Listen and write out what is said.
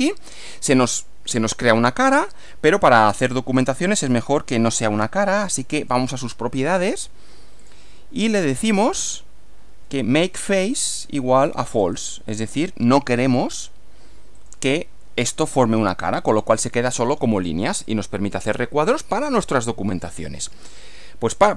aquí, se nos crea una cara, pero para hacer documentaciones es mejor que no sea una cara, así que vamos a sus propiedades y le decimos que makeFace igual a false, es decir, no queremos que esto forme una cara, con lo cual se queda solo como líneas y nos permite hacer recuadros para nuestras documentaciones. Pues